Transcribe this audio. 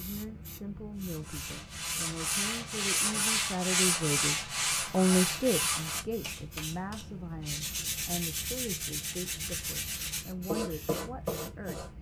Simple meal people, and we're paying for the easy Saturday's wages. Only sit and skate with the massive iron, and the seriously shakes the foot and wonders what on earth